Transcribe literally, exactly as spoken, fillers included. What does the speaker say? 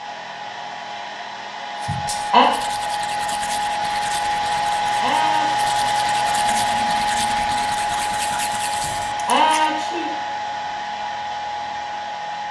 (no speech)